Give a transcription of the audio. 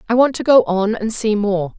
I want to go on and see more.